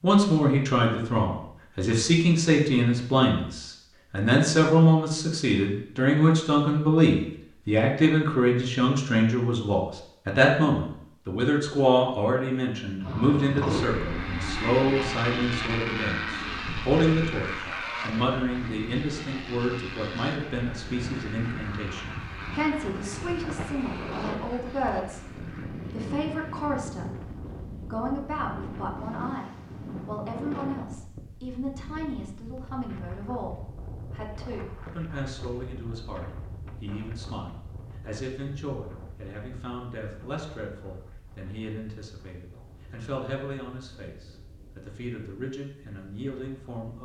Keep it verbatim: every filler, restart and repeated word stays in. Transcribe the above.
Once more he tried the throne, as if seeking safety in his blindness, and then several moments succeeded, during which Duncan believed the active and courageous young stranger was lost. At that moment, the withered squaw already mentioned moved into the circle in a slow, silent sort of dance, holding the torch and muttering the indistinct words of what might have been a species of incantation. Fancy the sweetest singing among all the birds, the favorite chorister, going about with but one eye, while everyone else, even the tiniest little hummingbird of all, had two. Duncan passed slowly into his heart. He even smiled, as if in joy at having found death less dreadful than he had anticipated, and fell heavily on his face at the feet of the rigid and unyielding form of